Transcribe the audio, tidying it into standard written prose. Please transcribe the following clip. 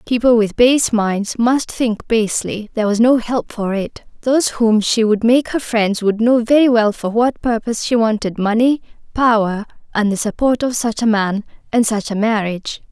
People with base minds must think basely. There was no help for it. Those whom she would make her friends would know very well for what purpose she wanted money, power, and the support of such a man and such a marriage.